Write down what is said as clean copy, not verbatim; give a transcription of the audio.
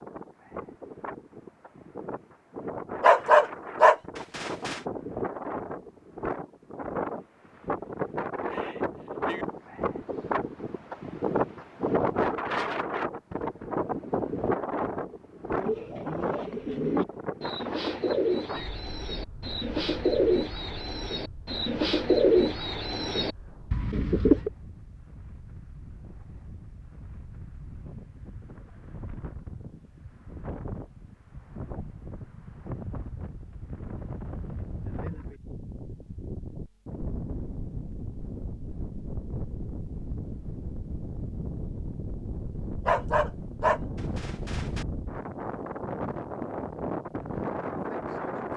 (no speech)